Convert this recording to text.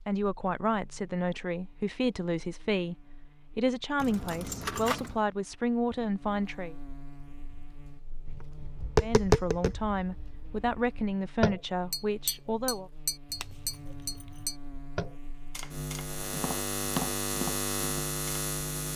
"And you are quite right," said the notary, who feared to lose his fee. "It is a charming place, well supplied with spring water and fine tree. Abandoned for a long time, without reckoning the furniture, which, although